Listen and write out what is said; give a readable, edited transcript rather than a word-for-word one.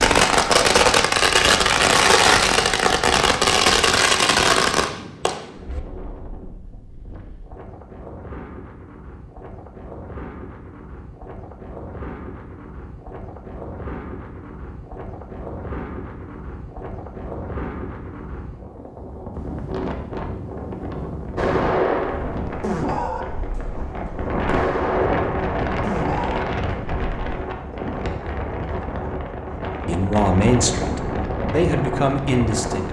In raw Main Street, they had become indistinct.